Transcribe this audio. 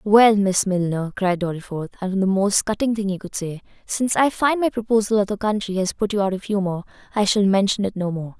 "Well, Miss Milner," cried Dorriforth, and in the most cutting thing he could say, "since I find my proposal of the country has put you out of humour, I shall mention it no more.